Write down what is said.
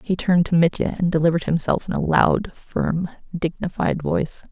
He turned to Mitya and delivered himself in a loud, firm, dignified voice.